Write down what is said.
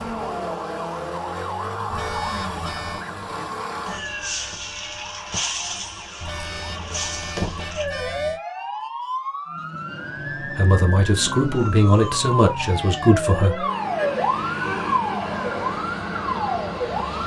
Her mother might have scrupled being on it so much as was good for her.